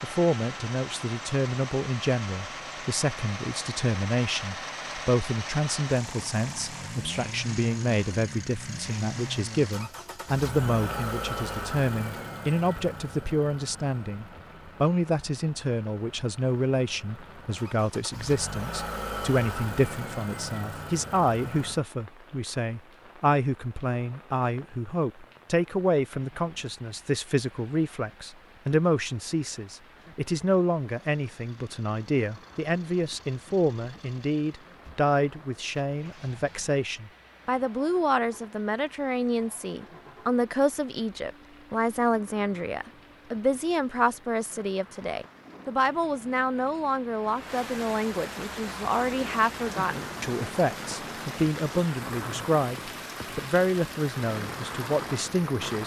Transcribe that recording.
The former denotes the determinable in general, the second its determination, both in a transcendental sense, abstraction being made of every difference in that which is given, and of the mode in which it is determined. In an object of the pure understanding, only that is internal which has no relation, as regards its existence, to anything different from itself. His I who suffer, we say, I who complain, I who hope. Take away from the consciousness this physical reflex, and emotion ceases. It is no longer anything but an idea. The envious informer, indeed, died with shame and vexation. By the blue waters of the Mediterranean Sea, on the coast of Egypt, lies Alexandria, a busy and prosperous city of today. The Bible was now no longer locked up in a language which was already half forgotten. Actual effects have been abundantly described, but very little is known as to what distinguishes